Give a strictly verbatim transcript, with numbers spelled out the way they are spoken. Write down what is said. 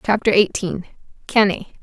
Chapter eighteen. Kene.